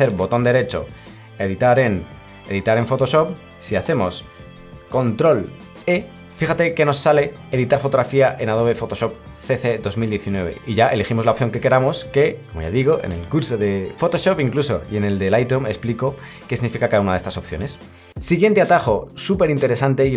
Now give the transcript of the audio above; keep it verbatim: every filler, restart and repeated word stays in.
hacer botón derecho, editar en, editar en Photoshop. Si hacemos control E, fíjate que nos sale editar fotografía en Adobe Photoshop C C dos mil diecinueve y ya elegimos la opción que queramos, que, como ya digo, en el curso de Photoshop incluso y en el de Lightroom explico qué significa cada una de estas opciones. Siguiente atajo, súper interesante y